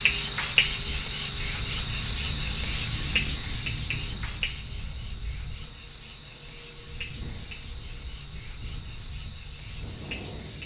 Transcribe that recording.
(no speech)